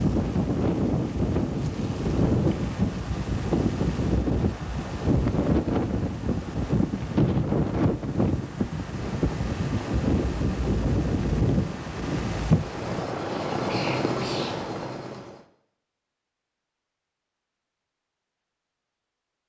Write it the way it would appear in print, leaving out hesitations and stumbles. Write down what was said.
(no speech)